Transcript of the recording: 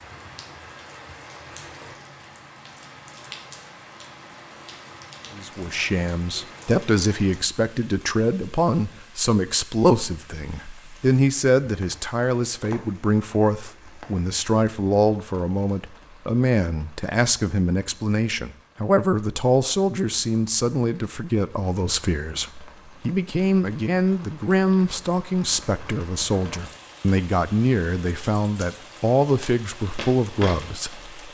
These were shams. Stepped as if he expected to tread upon some explosive thing. Then he said that his tireless fate would bring forth, when the strife lulled for a moment, a man to ask of him an explanation. However, the tall soldier seemed suddenly to forget all those fears. He became again the grim, stalking specter of a soldier. When they got near, they found that all the figs were full of grubs.